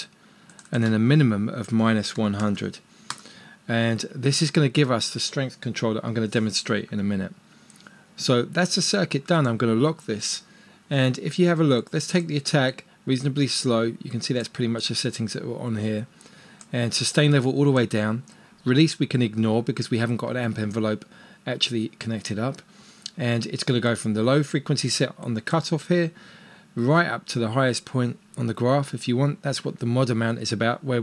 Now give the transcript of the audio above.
and then a minimum of -100. And this is going to give us the strength control that I'm going to demonstrate in a minute. So that's the circuit done. I'm going to lock this, and if you have a look, let's take the attack reasonably slow. You can see that's pretty much the settings that were on here, and sustain level all the way down. Release we can ignore because we haven't got an amp envelope actually connected up, and it's going to go from the low frequency set on the cutoff here right up to the highest point on the graph if you want. That's what the mod amount is about, where